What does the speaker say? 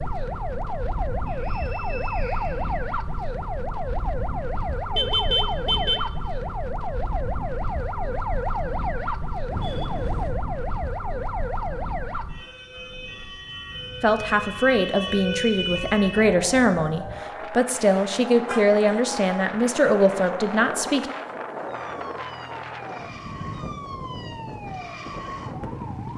Felt half afraid of being treated with any greater ceremony, but still she could clearly understand that Mr. Oglethorpe did not speak.